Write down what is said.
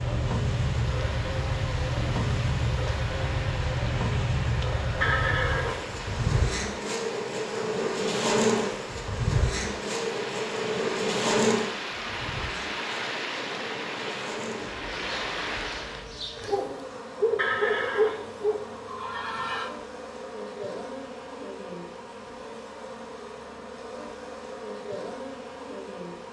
(no speech)